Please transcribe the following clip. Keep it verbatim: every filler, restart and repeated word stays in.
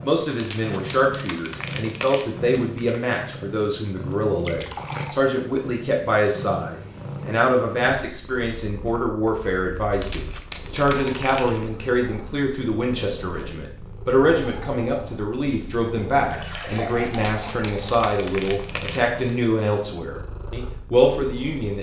Most of his men were sharpshooters, and he felt that they would be a match for those whom the guerrilla led. Sergeant Whitley kept by his side, and out of a vast experience in border warfare advised him. The charge of the cavalrymen carried them clear through the Winchester Regiment, but a regiment coming up to the relief drove them back, and the great mass, turning aside a little, attacked anew and elsewhere. Well for the Union